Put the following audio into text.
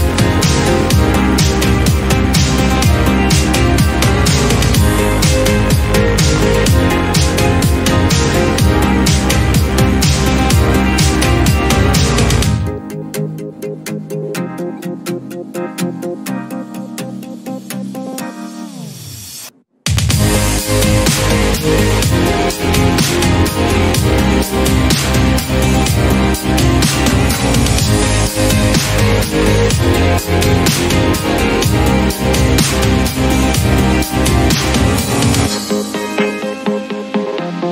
(no speech)